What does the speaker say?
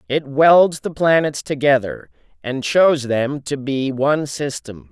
It welds the planets together and shows them to be one system.